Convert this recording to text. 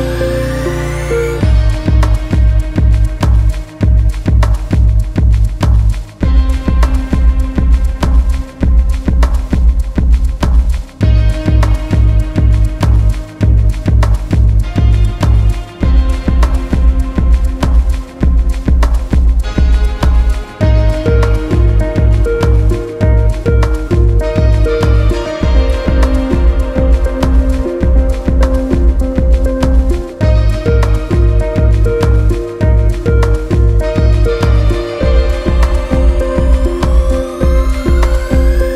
(no speech)